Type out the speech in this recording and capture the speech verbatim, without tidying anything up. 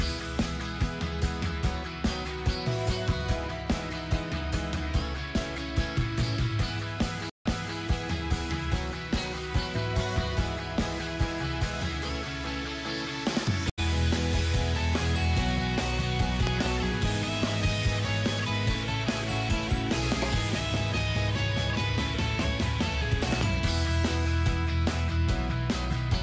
(no speech)